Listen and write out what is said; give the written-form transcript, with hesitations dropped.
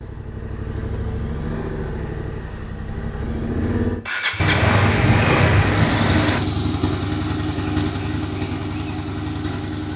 (no speech)